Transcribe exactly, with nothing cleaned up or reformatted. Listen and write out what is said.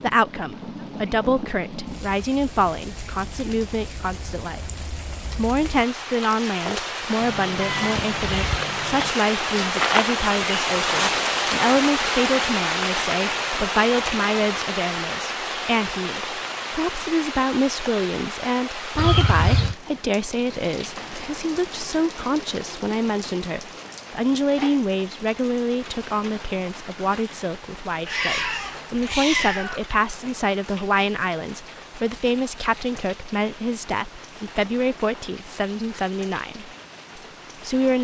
The outcome, a double current, rising and falling, constant movement, constant life. More intense than on land, more abundant, more infinite, such life blooms in every part of this ocean. An element fatal to man, they say, but vital to myriads of animals. And to me. Perhaps it is about Miss Williams, and, by the by, I dare say it is, because he looked so conscious when I mentioned her. The undulating waves regularly took on the appearance of watered silk with wide stripes. On the twenty-seventh it passed in sight of the Hawaiian Islands, where the famous Captain Cook met his death on February fourteenth, seventeen seventy-nine. So we were